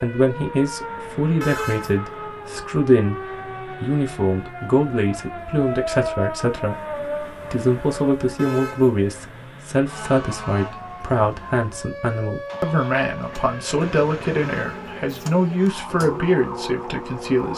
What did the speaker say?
and when he is fully decorated, screwed in, uniformed, gold-laced, plumed, etc., etc., it is impossible to see a more glorious, self-satisfied, proud, handsome animal. Every man, upon so delicate an errand, has no use for a beard save to conceal his